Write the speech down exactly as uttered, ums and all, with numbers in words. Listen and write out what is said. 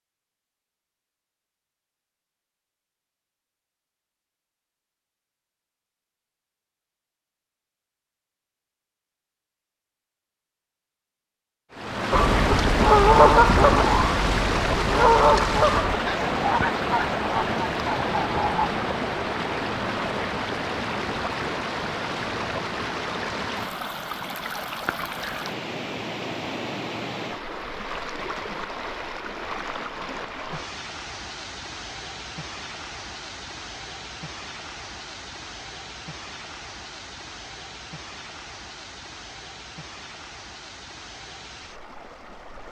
(no speech)